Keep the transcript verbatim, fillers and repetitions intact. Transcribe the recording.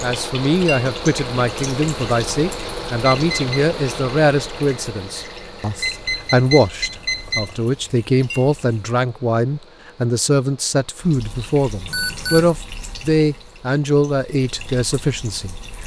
As for me, I have quitted my kingdom for thy sake, and our meeting here is the rarest coincidence. And washed, after which they came forth and drank wine, and the servants set food before them, whereof they and Julva ate their sufficiency.